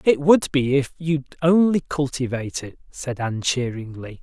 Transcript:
"It would be if you'd only cultivate it," said Anne cheeringly.